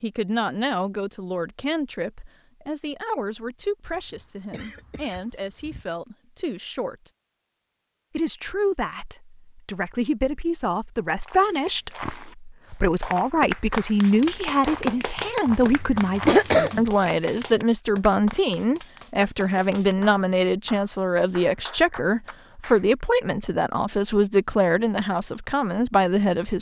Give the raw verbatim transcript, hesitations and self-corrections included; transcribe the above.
He could not now go to Lord Cantrip, as the hours were too precious to him, and, as he felt, too short. It is true that, directly he bit a piece off, the rest vanished. But it was all right, because he knew he had it in his hand, though he could neither see. And why it is that Mister Bonteen, after having been nominated Chancellor of the Exchequer, for the appointment to that office was declared in the House of Commons by the head of his